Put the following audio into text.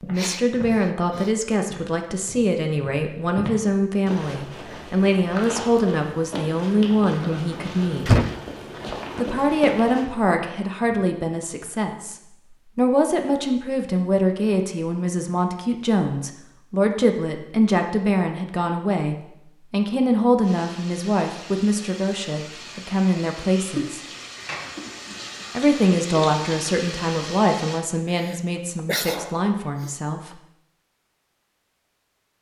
Mr. de Baron thought that his guest would like to see at any rate one of his own family, and Lady Alice Holdenough was the only one whom he could meet. The party at Rudham Park had hardly been a success, nor was it much improved in wit or gaiety when Mrs. Montacute Jones, Lord Giblet, and Jack de Baron had gone away, and Canon Holdenough and his wife, with Mr. Rochett, had come in their places. Everything is dull after a certain time of life unless a man has made some fixed line for himself.